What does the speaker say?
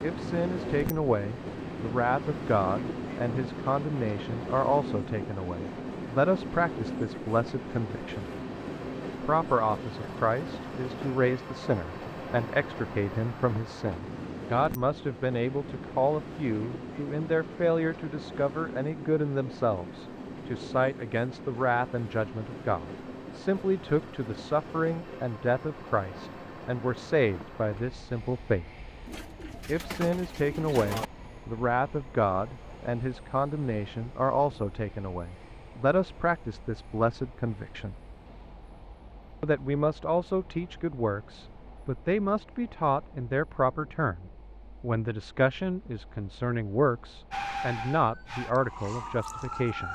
If sin is taken away, the wrath of God and his condemnation are also taken away. Let us practice this blessed conviction. The proper office of Christ is to raise the sinner and extricate him from his sin. God must have been able to call a few who, in their failure to discover any good in themselves, to cite against the wrath and judgment of God, simply took to the suffering and death of Christ and were saved by this simple faith. If sin is taken away, the wrath of God and his condemnation are also taken away. Let us practice this blessed conviction. That we must also teach good works, but they must be taught in their proper turn, when the discussion is concerning works and not the article of justification.